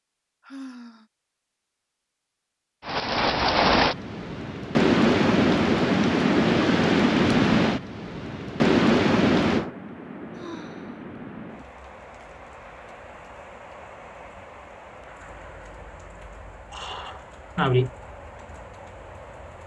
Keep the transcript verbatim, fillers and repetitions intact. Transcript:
Apri.